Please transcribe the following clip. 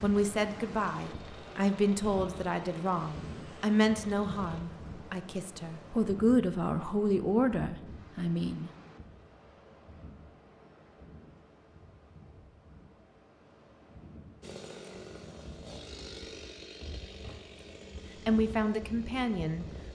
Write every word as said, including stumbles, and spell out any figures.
When we said goodbye, I've been told that I did wrong. I meant no harm. I kissed her. For the good of our holy order, I mean. And we found a companion